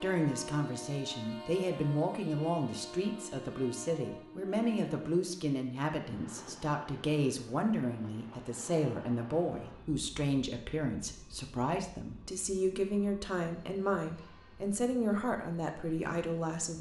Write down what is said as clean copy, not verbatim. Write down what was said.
During this conversation, they had been walking along the streets of the Blue City, where many of the blue-skinned inhabitants stopped to gaze wonderingly at the sailor and the boy, whose strange appearance surprised them. To see you giving your time and mind and setting your heart on that pretty idle lass of